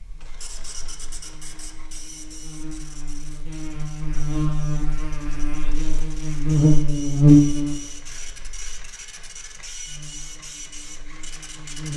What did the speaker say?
(no speech)